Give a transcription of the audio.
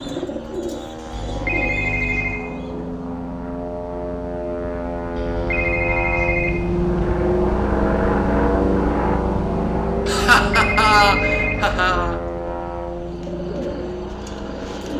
(no speech)